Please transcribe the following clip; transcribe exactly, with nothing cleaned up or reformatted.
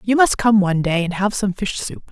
You must come one day and have some fish soup.